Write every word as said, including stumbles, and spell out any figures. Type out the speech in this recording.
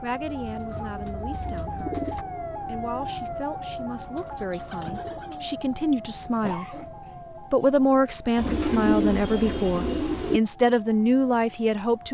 Raggedy Ann was not in the least downhearted, and while she felt she must look very funny, she continued to smile, but with a more expansive smile than ever before. Instead of the new life he had hoped to